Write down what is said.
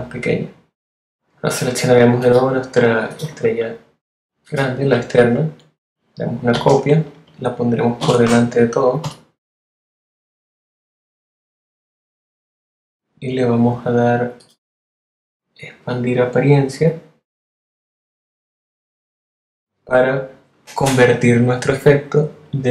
pequeña. Ahora seleccionaremos de nuevo nuestra estrella grande, la externa. Damos una copia, la pondremos por delante de todo. Y le vamos a dar expandir apariencia para convertir nuestro efecto